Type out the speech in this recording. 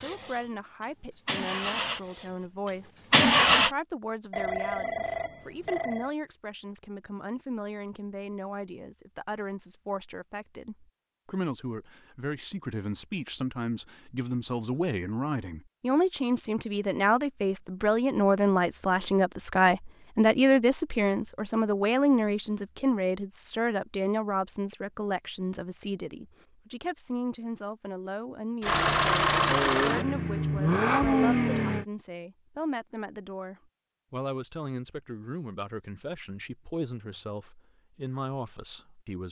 Philip read in a high-pitched and unnatural tone of voice, deprived the words of their reality, for even familiar expressions can become unfamiliar and convey no ideas if the utterance is forced or affected. Criminals who are very secretive in speech sometimes give themselves away in writing. The only change seemed to be that now they faced the brilliant northern lights flashing up the sky, and that either this appearance or some of the wailing narrations of Kinraid had stirred up Daniel Robson's recollections of a sea ditty, which he kept singing to himself in a low, unmusical voice, the burden of which was, "I love the tocsin say." Belle met them at the door. While I was telling Inspector Groom about her confession, she poisoned herself in my office. He was